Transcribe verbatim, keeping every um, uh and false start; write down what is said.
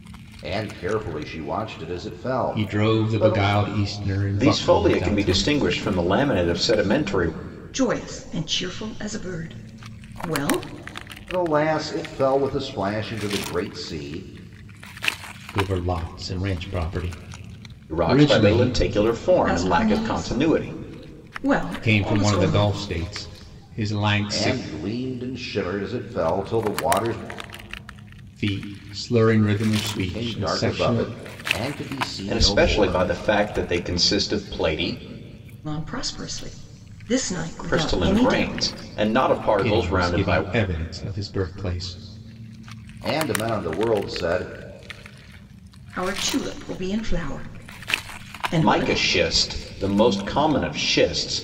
And carefully she watched it as it fell. He drove the beguiled Easterner in These folia can be distinguished from the laminate of sedimentary. Joyous and cheerful as a bird. Well? But alas, it fell with a splash into the great sea. Over lots and ranch property. The rocks by their lenticular form and lack of continuity. Well, came from one of the Gulf states. His lank and gleamed and shimmered as it fell till the waters feet, slurring rhythm of speech, and dark above it, and could be seen, and especially no by the fact that they consist of platy, long prosperously, this night crystalline grains, and not of particles rounded by evidence of his birthplace. And a man of the world said, "Our tulip will be in flower." And mica schist, the most common of schists,